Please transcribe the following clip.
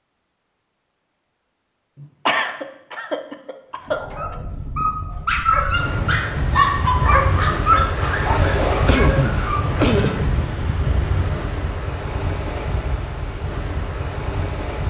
(no speech)